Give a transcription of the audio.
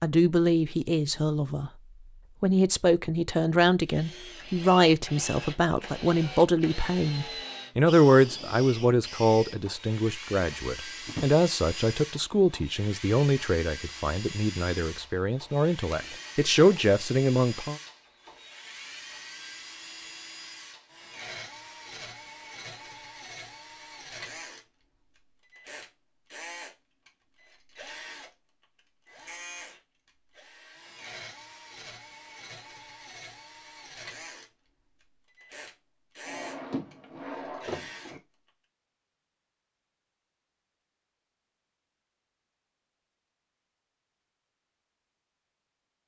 I do believe he is her lover." When he had spoken, he turned round again. He writhed himself about like one in bodily pain. "In other words, I was what is called a distinguished graduate, and as such I took to school teaching as the only trade I could find that need neither experience nor intellect. It showed Jeff sitting among